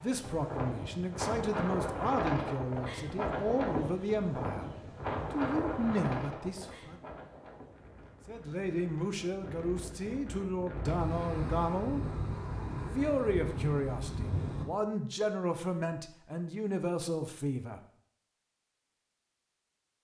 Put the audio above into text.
This proclamation excited the most ardent curiosity all over the Empire. Do you know what this was? Said Lady Mushel Garusti to Lord Donal O'Donnell. Fury of curiosity, one general ferment and universal fever.